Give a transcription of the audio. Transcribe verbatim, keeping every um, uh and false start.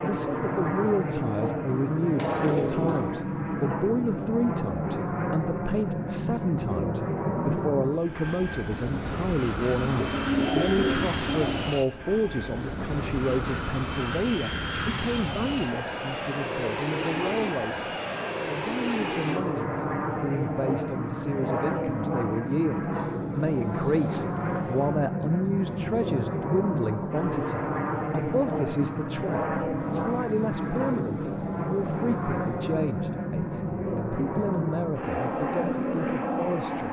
They said that the real tyres are renewed four times, the boiler three times, and the paint seven times before a locomotive is entirely worn out. Many prosperous small forges on the country roads of Pennsylvania became valueless after the building of the railroads. The value of the mines, being based on the series of incomes they will yield, may increase, while their unused treasures dwindle in quantity. Above this is the trap, slightly less permanent, more frequently changed. eight. The people in America have begun to think of forestry